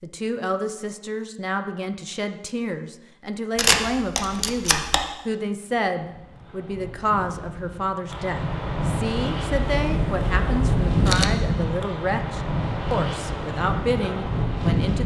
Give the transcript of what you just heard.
The two eldest sisters now began to shed tears and to lay the blame upon Beauty, who they said would be the cause of her father's death. "See," said they, "what happens from the pride of the little wretch." The horse, without bidding, went into